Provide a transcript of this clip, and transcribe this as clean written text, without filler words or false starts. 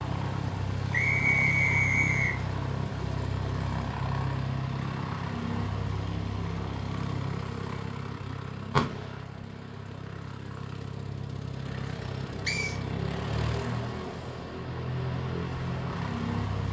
(no speech)